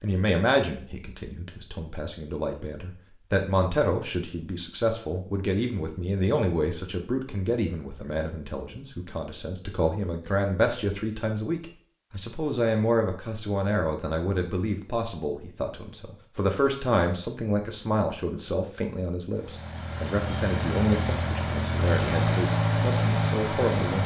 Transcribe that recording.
And you may imagine, he continued, his tone passing into light banter, that Montero, should he be successful, would get even with me in the only way such a brute can get even with a man of intelligence who condescends to call him a gran bestia 3 times a week. I suppose I am more of a Costaguanero than I would have believed possible, he thought to himself. For the first time, something like a smile showed itself faintly on his lips, and represented the only effect which my scenario had produced, nothing so horribly